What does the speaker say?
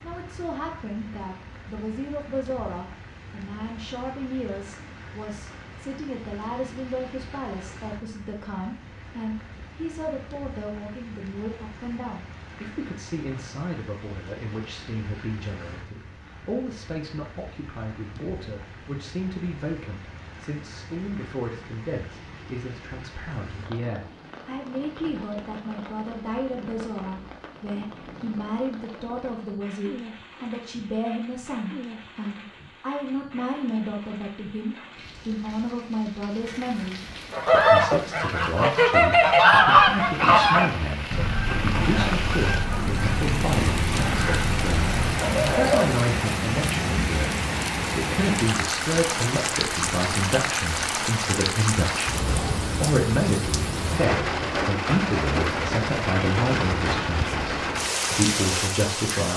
Now it so happened that the Wazir of Basora, a man short in years, was sitting at the lattice window of his palace opposite the Khan, and he saw the porter walking the mule up and down. If we could see inside of a boiler in which steam had been generated, all the space not occupied with water would seem to be vacant, since steam before it is condensed is as transparent as the air. I have lately heard that my brother died at Basora, where he married the daughter of the Wazir, and that she bare him a son. And I would not marry my daughter but to him, in honor of my brother's memory. He sits to the dwarf tree, and he smiled at him. Do so quick, with the fire. As I know from connection with it could have been disturbed electrically by conduction instead of induction. Or it may have been kept an interval set up by the lighting of this transistor. People to justify